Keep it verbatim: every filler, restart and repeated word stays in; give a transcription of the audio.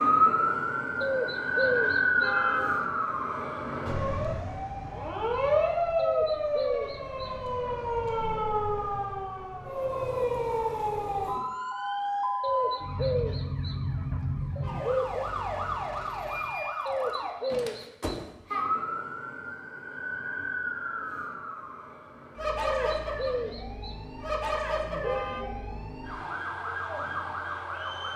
(no speech)